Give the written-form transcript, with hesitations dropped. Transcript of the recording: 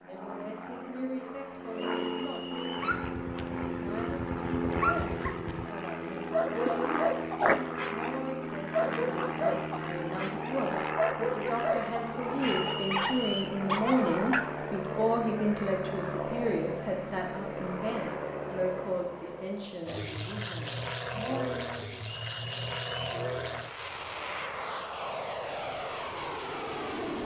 Nevertheless, he is more respectful and did not move. Decided that he was glad to see Father in his work that the doctor had for years been doing in the morning before his intellectual superiors had sat up in bed, though caused dissension and division.